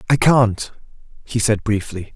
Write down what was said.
"I can't," he said briefly.